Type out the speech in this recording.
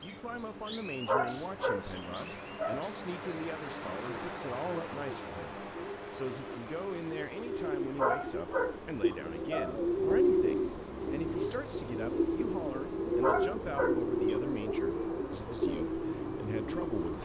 You climb up on the manger and watch him, Penrod, and I'll sneak in the other stall and fix it all up nice for him, so as he can go in there anytime when he wakes up and lay down again, or anything. And if he starts to get up, you holler, and I'll jump out over the other manger, as opposed to you, and had trouble with